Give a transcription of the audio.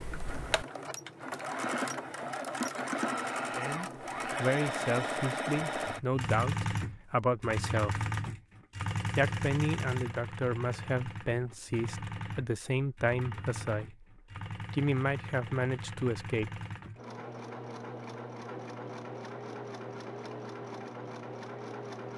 And very selfishly, no doubt, about myself. Jack Penny and the Doctor must have been seized at the same time as I. Jimmy might have managed to escape.